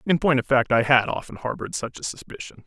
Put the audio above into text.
In point of fact, I had often harbored such a suspicion.